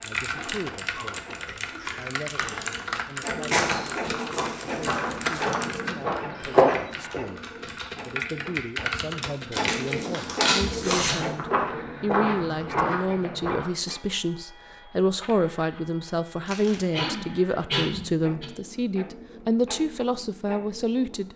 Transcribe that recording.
I disapprove of politics. I never have, in the slightest. I think everyone is taught in politics school. It is the duty of some head boy to inform. Wilson returned. He realized the enormity of his suspicions, and was horrified with himself for having dared to give utterance to them. As he did, and the two philosophers were saluted